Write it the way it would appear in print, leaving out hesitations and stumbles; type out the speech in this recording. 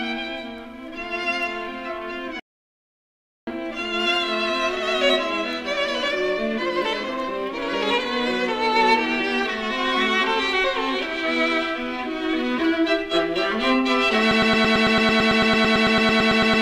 (no speech)